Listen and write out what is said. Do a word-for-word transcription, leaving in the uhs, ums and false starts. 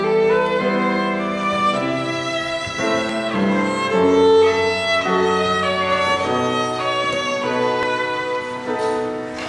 (no speech)